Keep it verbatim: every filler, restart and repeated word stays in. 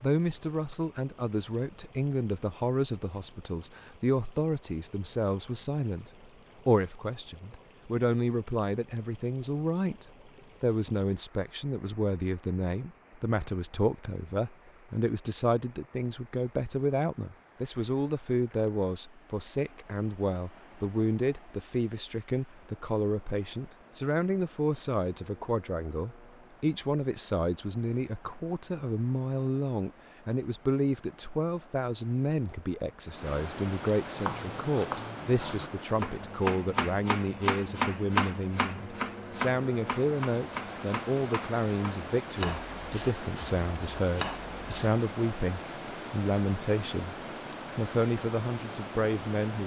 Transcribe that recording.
Though Mister Russell and others wrote to England of the horrors of the hospitals, the authorities themselves were silent, or if questioned, would only reply that everything was all right. There was no inspection that was worthy of the name, the matter was talked over, and it was decided that things would go better without them. This was all the food there was, for sick and well, the wounded, the fever-stricken, the cholera patient. Surrounding the four sides of a quadrangle, each one of its sides was nearly a quarter of a mile long, and it was believed that twelve thousand men could be exercised in the great central court. This was the trumpet call that rang in the ears of the women of England, sounding a clearer note than all the clarions of victory. A different sound was heard, the sound of weeping and lamentation, not only for the hundreds of brave men who